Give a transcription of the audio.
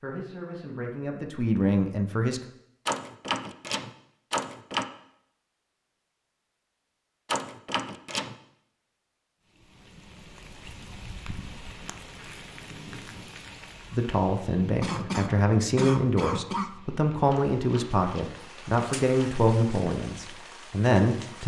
For his service in breaking up the Tweed Ring and for his... The tall, thin banker, after having seen them endorsed, put them calmly into his pocket, not forgetting the 12 Napoleons, and then...